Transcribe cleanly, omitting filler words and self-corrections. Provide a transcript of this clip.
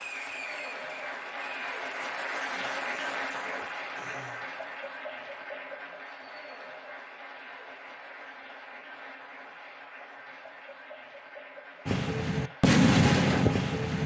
(no speech)